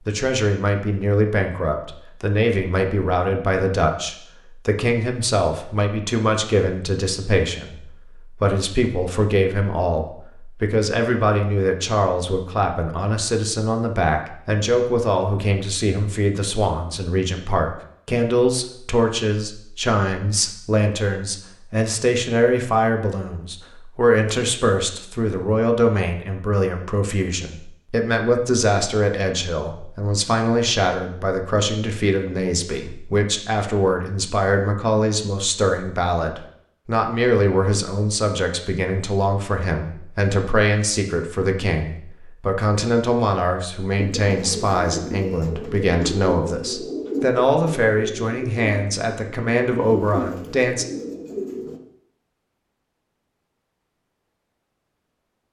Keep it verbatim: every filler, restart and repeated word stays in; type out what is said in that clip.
The treasury might be nearly bankrupt. The navy might be routed by the Dutch. The king himself might be too much given to dissipation. But his people forgave him all, because everybody knew that Charles would clap an honest citizen on the back and joke with all who came to see him feed the swans in Regent Park. Candles, torches, chimes, lanterns, and stationary fire balloons were interspersed through the royal domain in brilliant profusion. It met with disaster at Edgehill, and was finally shattered by the crushing defeat of Naseby, which afterward inspired Macaulay's most stirring ballad. Not merely were his own subjects beginning to long for him, and to pray in secret for the king, but continental monarchs who maintained spies in England began to know of this. Then all the fairies, joining hands at the command of Oberon, danced